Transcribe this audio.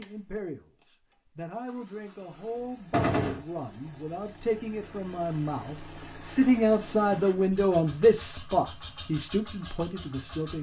Imperials, that I will drink a whole bottle of rum without taking it from my mouth, sitting outside the window on this spot. He stooped and pointed to the sloping